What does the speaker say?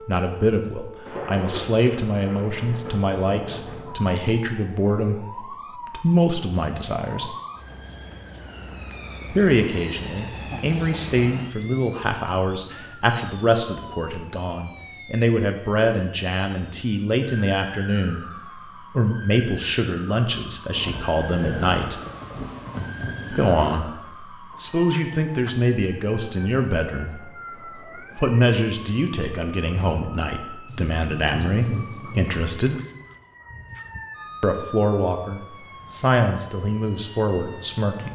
Not a bit of will. I am a slave to my emotions, to my likes, to my hatred of boredom, to most of my desires. Very occasionally, Amory stayed for little half hours after the rest of the court had gone, and they would have bread and jam and tea late in the afternoon, or maple sugar lunches, as she called them, at night. Go on. Suppose you think there's maybe a ghost in your bedroom. What measures do you take on getting home at night? Demanded Amory, interested. For a floor walker, silence till he moves forward, smirking.